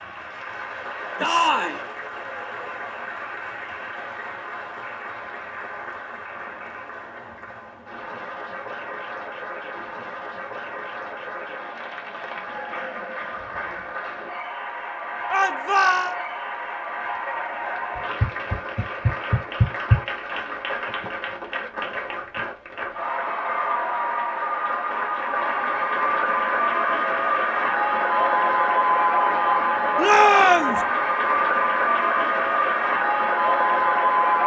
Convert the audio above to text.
Die! Advance!